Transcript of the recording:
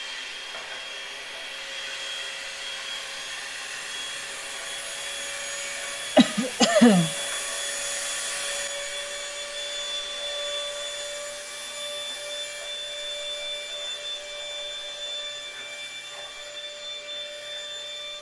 (no speech)